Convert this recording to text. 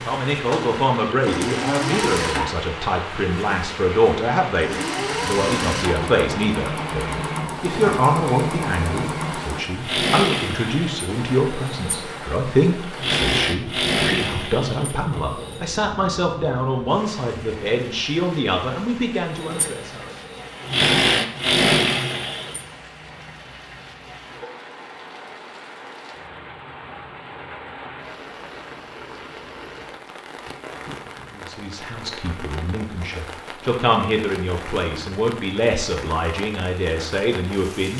Dominic Holt or Farmer Brady have neither of them such a tight-trimmed lass for a daughter, have they? Though I did not see her face, neither. If your honour won't be angry, said she, I will introduce her into your presence. For I think, said she does our Pamela. I sat myself down on one side of the bed, she on the other, and we began to undress her. His housekeeper in Lincolnshire. She'll come hither in your place, and won't be less obliging, I dare say, than you have been.